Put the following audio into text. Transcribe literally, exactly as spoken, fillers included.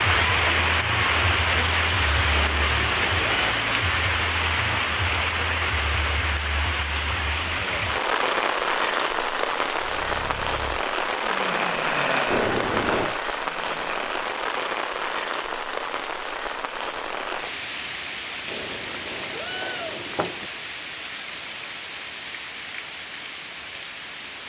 (no speech)